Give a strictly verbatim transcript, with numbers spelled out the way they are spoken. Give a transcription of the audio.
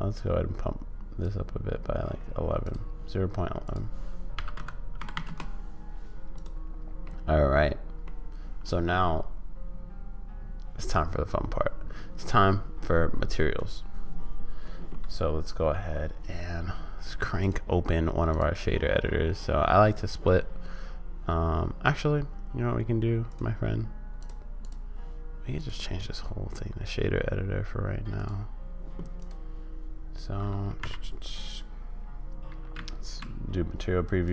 Let's go ahead and pump this up a bit by like eleven, zero point one one. All right, so now it's time for the fun part. It's time for materials. So let's go ahead and let's crank open one of our shader editors. So I like to split. Um, actually, you know what we can do, my friend? We can just change this whole thing to shader editor for right now. So let's do material preview.